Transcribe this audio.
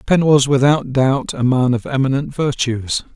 Penn was without doubt a man of eminent virtues.